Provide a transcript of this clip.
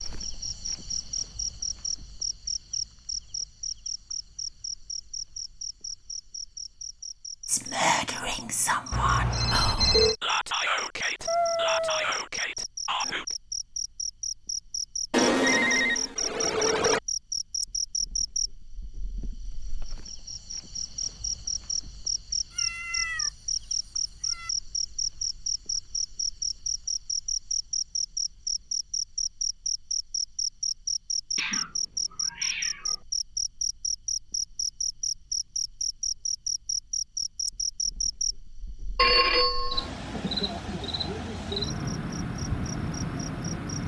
It's murdering someone. Oh. Latiocate. Latiocate. Ahook.